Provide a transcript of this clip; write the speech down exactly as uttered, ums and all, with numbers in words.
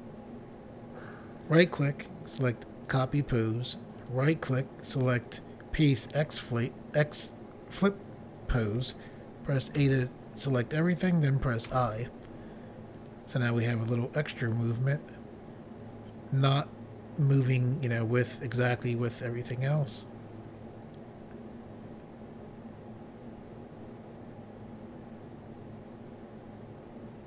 Right click, select copy pose. Right click, select paste X flip, X flip pose. Press A to select everything, then press I. So now we have a little extra movement, not moving, you know, with exactly with everything else.